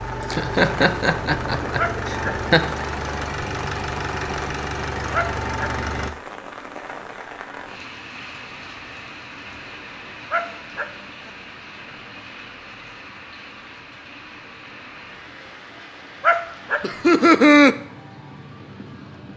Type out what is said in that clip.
(no speech)